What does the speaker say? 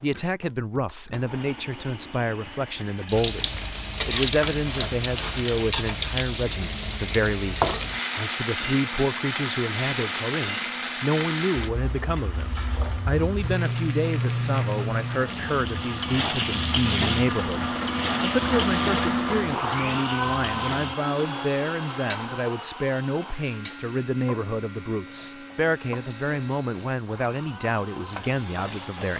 The attack had been rough and of a nature to inspire reflection in the boldest. It was evident that they had to deal with an entire regiment, at the very least. As for the 3 poor creatures who inhabited Corinth, no one knew what had become of them. I had only been a few days at Tsavo when I first heard that these brutes had been seen in the neighborhood. As such was my first experience of man-eating lions, and I vowed there and then that I would spare no pains to rid the neighborhood of the brutes. Barricade at the very moment when, without any doubt, it was again the object of their